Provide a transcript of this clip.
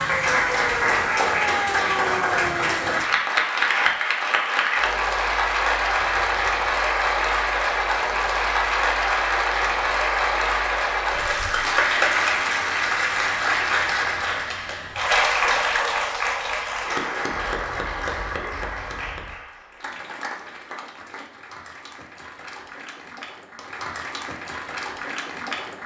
(no speech)